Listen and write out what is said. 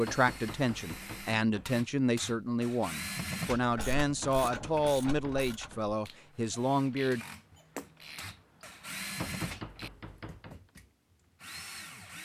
attract attention, and attention they certainly won. For now Dan saw a tall, middle-aged fellow, his long beard